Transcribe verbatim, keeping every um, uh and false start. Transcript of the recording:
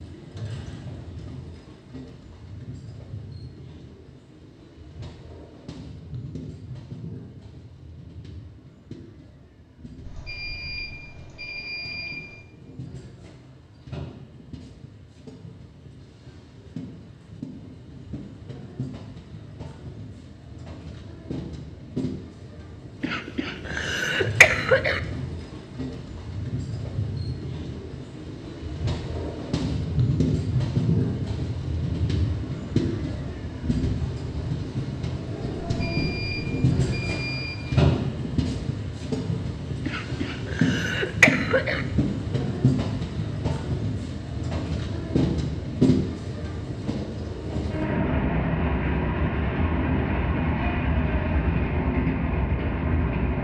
(no speech)